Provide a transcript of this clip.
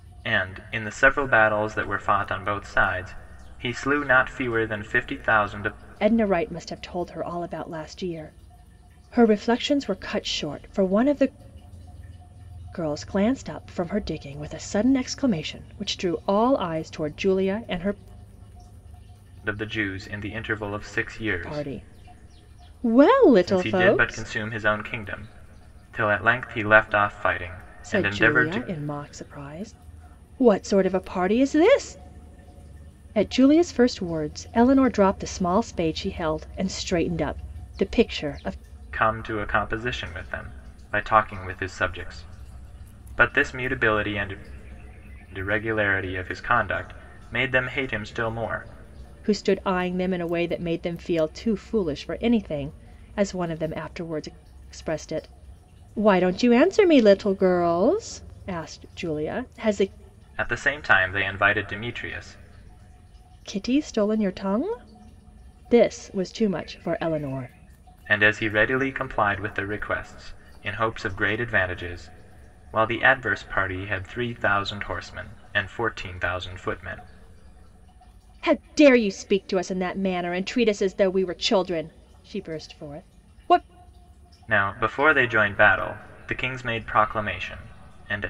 And, in the several battles that were fought on both sides, he slew not fewer than 50,000 of... Edna Wright must have told her all about last year. Her reflections were cut short, for one of the girls glanced up from her digging with a sudden exclamation which drew all eyes toward Julia and her of the Jews in the interval of 6 years. Party. Well, little folks, he did but consume his own kingdom, till at length he left off fighting, said and endeavored Julia in mock surprise. What sort of a party is this? At Julia's first words, Eleanor dropped the small spade she held and straightened up, the picture of come to a composition with them, by talking with his subjects. But this mutability and irregularity of his conduct made them hate him still more, who stood eyeing them in a way that made them feel too foolish for anything, as one of them afterwards expressed it. Why don't you answer me, little girls? Asked Julia. At the same time they invited Demetrius. Kitty stolen your tongue? This was too much for Eleanor. And as he readily complied with their requests, in hopes of great advantages, while the adverse party had 3,000 horsemen and 14,000 footmen. How dare you speak to us in that manner and treat us as though we were children? She burst forth. What? Now, before they joined battle, the kings made proclamation, and